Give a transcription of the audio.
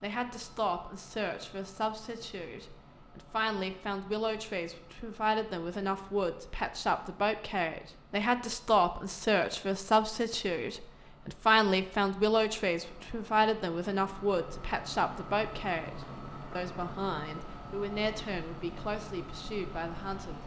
They had to stop and search for a substitute, and finally found willow trees which provided them with enough wood to patch up the boat carriage. They had to stop and search for a substitute, and finally found willow trees which provided them with enough wood to patch up the boat carriage. Those behind, who in their turn would be closely pursued by the hunters.